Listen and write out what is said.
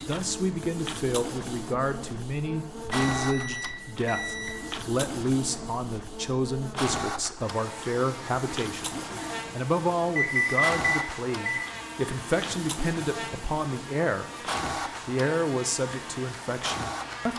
Thus we begin to feel with regard to many visaged death, let loose on the chosen districts of our fair habitation, and above all with regard to the plague. If infection depended upon the air was subject to infection.